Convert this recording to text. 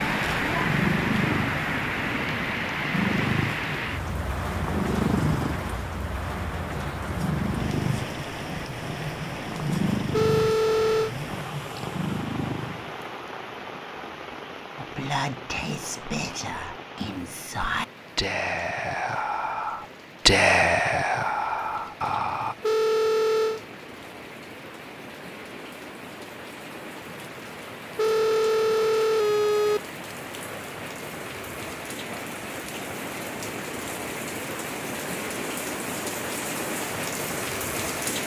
Blood tastes bitter inside.